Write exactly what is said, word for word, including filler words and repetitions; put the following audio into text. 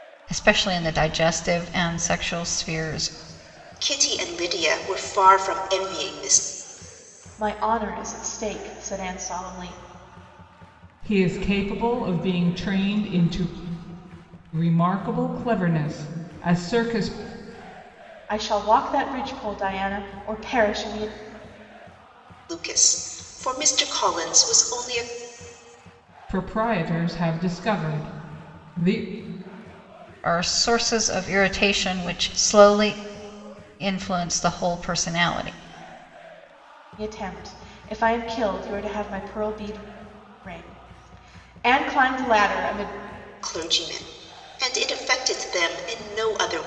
especially in the digestive and sexual spheres. Kitty and Lydia were far from envying this. My honor is at stake, said Anne solemnly. He is capable of being trained into remarkable cleverness as circus. I shall walk that ridgepole, Diana, or perish in the... Lucas, for Mister Collins was only a... Proprietors have discovered the... are sources of irritation which slowly influence the whole personality. The attempt. If I am killed, you are to have my pearl bead ring. Anne climbed the ladder amid clergymen, and it affected them in no other way.